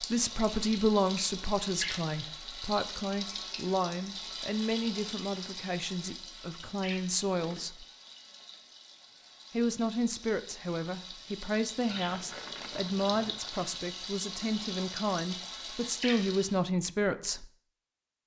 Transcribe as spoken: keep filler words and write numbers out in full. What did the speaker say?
This property belongs to potter's clay, pipe clay, loam and many different modifications of clay in soils. He was not in spirits, however. He praised their house, admired its prospect, was attentive and kind, but still he was not in spirits.